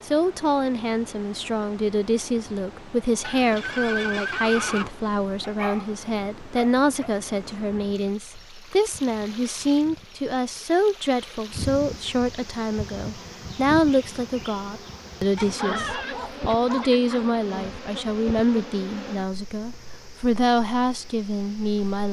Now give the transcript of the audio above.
So tall and handsome and strong did Odysseus look, with his hair curling like hyacinth flowers around his head, that Nausicaa said to her maidens, "This man who seemed to us so dreadful so short a time ago, now looks like a god." Odysseus, "All the days of my life I shall remember thee, Nausicaa, for thou hast given me my life.